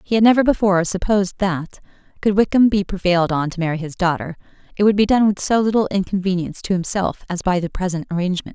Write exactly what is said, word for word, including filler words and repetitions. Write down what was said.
He had never before supposed that, could Wickham be prevailed on to marry his daughter, it would be done with so little inconvenience to himself as by the present arrangement.